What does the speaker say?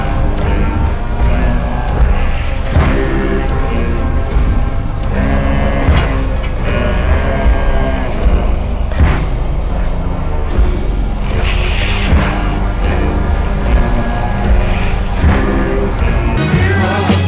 (no speech)